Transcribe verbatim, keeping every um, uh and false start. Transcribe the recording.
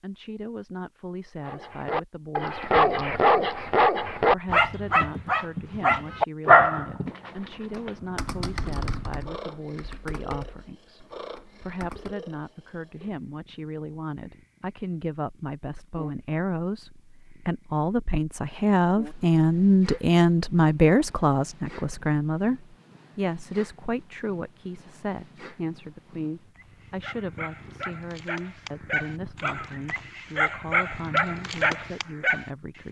Anchita was not fully satisfied with the boy's full offerings. Perhaps it had not occurred to him what she really wanted. Anchita was not fully satisfied with the boy's free offerings. Perhaps it had not occurred to him what she really wanted. I can give up my best bow and arrows, and all the paints I have, and and my bear's claws necklace, grandmother. Yes, it is quite true what Kisa said, answered the queen. I should have liked to see her again, but in this offering you will call upon him who looks at you from every creature.